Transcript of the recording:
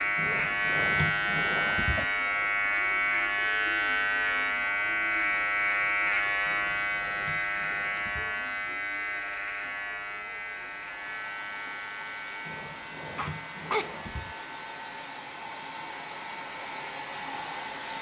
(no speech)